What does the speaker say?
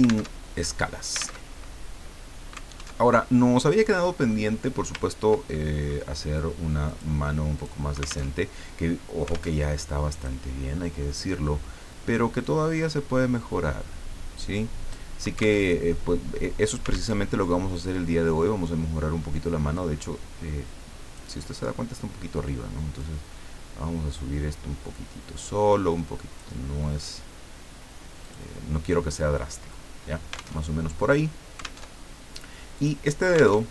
sin escalas. Ahora, nos había quedado pendiente, por supuesto, hacer una mano un poco más decente, que ojo que ya está bastante bien, hay que decirlo, pero que todavía se puede mejorar, ¿sí? Así que pues, eso es precisamente lo que vamos a hacer el día de hoy. Vamos a mejorar un poquito la mano. De hecho, si usted se da cuenta, está un poquito arriba, ¿no? Entonces vamos a subir esto un poquitito, solo un poquito, no quiero que sea drástico, ¿ya? Más o menos por ahí. Y este dedo